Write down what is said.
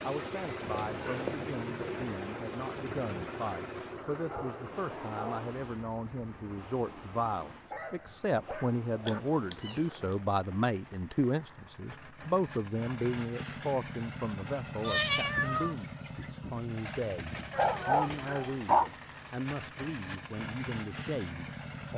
I was satisfied from the beginning that Ben had not begun the fight, for this was the first time I had ever known him to resort to violence, except when he had been ordered to do so by the mate in 2 instances, both of them being the expulsion from the vessel of Captain Dean. It's final day. Men are weary and must leave when even the shade